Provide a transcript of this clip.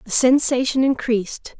The sensation increased.